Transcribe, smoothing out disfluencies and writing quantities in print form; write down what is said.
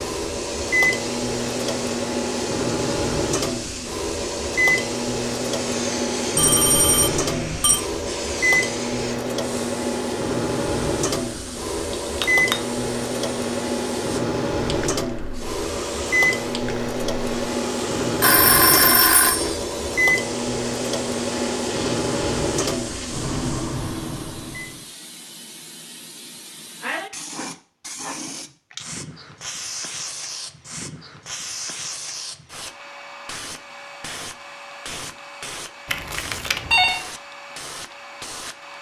(no speech)